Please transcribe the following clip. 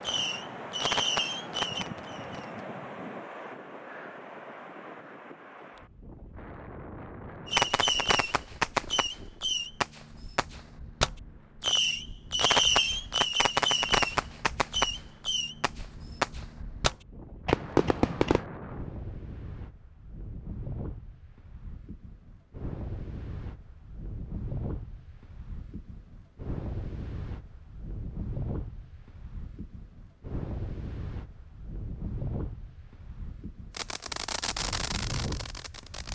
(no speech)